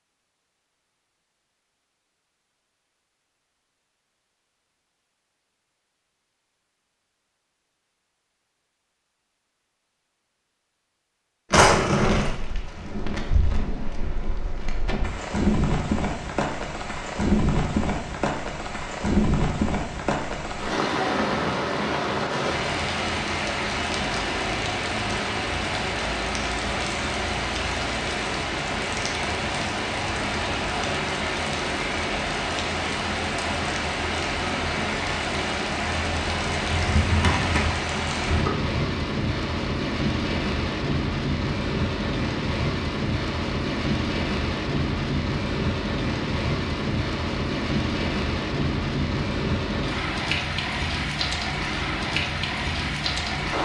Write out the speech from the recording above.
(no speech)